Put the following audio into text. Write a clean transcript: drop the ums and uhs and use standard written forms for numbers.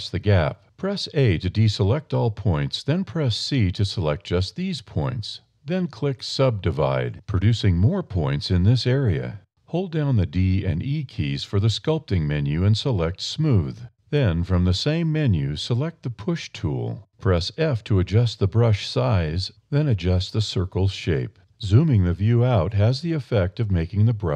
the gap. Press A to deselect all points, then press C to select just these points. Then click Subdivide, producing more points in this area. Hold down the D and E keys for the sculpting menu and select Smooth. Then, from the same menu, select the Push tool. Press F to adjust the brush size, then adjust the circle's shape. Zooming the view out has the effect of making the brush